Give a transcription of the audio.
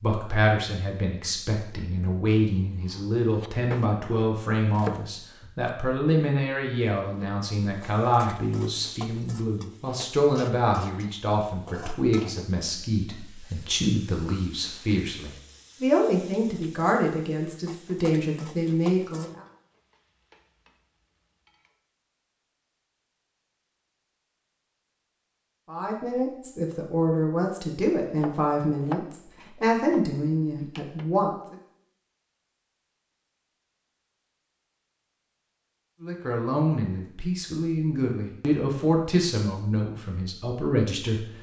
Buck Patterson had been expecting and awaiting in his little 10x12 frame office that preliminary yell announcing that Calliope was feeling blue. While strolling about, he reached often for twigs of mesquite and chewed the leaves fiercely. The only thing to be guarded against is the danger that they may go out. "5 minutes? If the order was to do it in 5 minutes, as in doing it at once." Liquor alone and live peacefully and goodly. A fortissimo note from his upper register